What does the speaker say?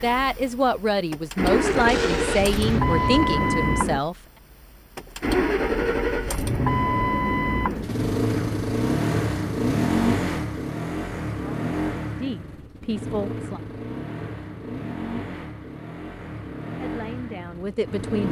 That is what Ruddy was most likely saying or thinking to himself. Deep, peaceful slumber. Had lain down with it between